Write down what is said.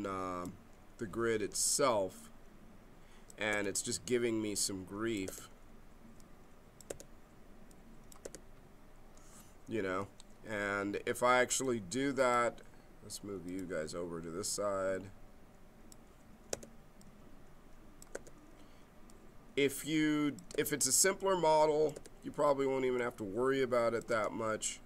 the grid itself, and it's just giving me some grief, you know. And if I actually do that, let's move you guys over to this side. If it's a simpler model, you probably won't even have to worry about it that much.